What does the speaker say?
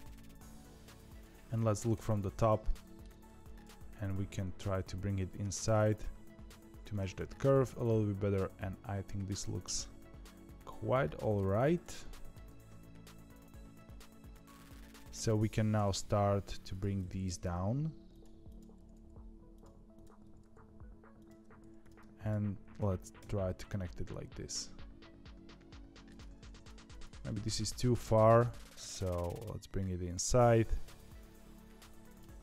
And let's look from the top, and we can try to bring it inside to match that curve a little bit better, and I think this looks quite alright. So we can now start to bring these down. And let's try to connect it like this. Maybe this is too far, so let's bring it inside.